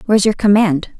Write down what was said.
Where's your command?